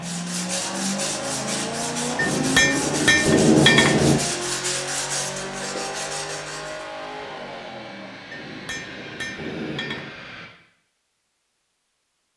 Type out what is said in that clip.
(no speech)